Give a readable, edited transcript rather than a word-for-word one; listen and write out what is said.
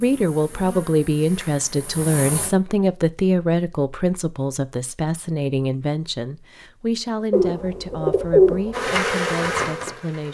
Reader will probably be interested to learn something of the theoretical principles of this fascinating invention. We shall endeavor to offer a brief and condensed explanation